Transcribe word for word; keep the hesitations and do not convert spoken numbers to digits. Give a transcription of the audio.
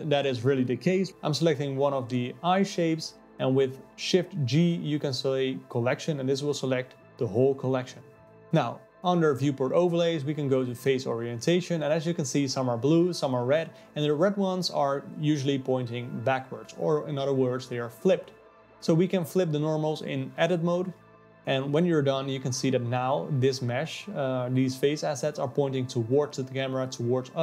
that is really the case. I'm selecting one of the eye shapes, and with Shift G you can say collection, and this will select the whole collection. Now under viewport overlays we can go to face orientation, and as you can see some are blue, some are red, and the red ones are usually pointing backwards, or in other words they are flipped. So we can flip the normals in edit mode, and when you're done you can see that now this mesh, uh, these face assets are pointing towards the camera, towards us.